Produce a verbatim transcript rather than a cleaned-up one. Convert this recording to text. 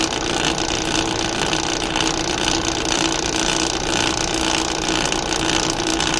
(no speech)